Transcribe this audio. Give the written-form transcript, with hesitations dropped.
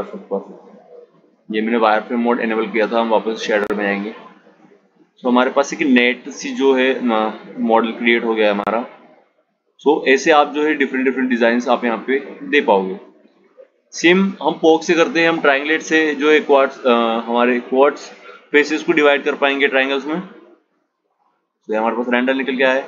ये मैंने wire frame mode enable किया था, हम वापस शेडर में आएंगे। सो हमारे पास एक नेट सी जो है मॉडल क्रिएट हो गया है हमारा। सो ऐसे आप जो है डिफरेंट डिजाइन आप यहाँ पे दे पाओगे। सेम हम पॉक से करते हैं, हम ट्रायंगलेट से जो है हमारे क्वाड्स फेसेस को डिवाइड कर पाएंगे ट्रायंगल्स में। तो हमारे पास रेंडर निकल के आया है।